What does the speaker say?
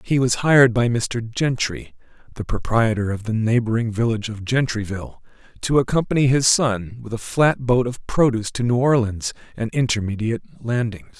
He was hired by Mr. Gentry, the proprietor of the neighboring village of Gentryville, to accompany his son with a flatboat of produce to New Orleans and intermediate landings.